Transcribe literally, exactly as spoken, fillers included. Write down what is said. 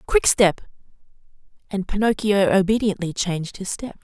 Quick step!" And Pinocchio obediently changed his step.